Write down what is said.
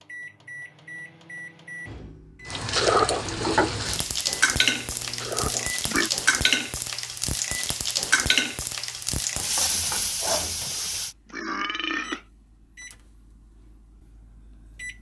(no speech)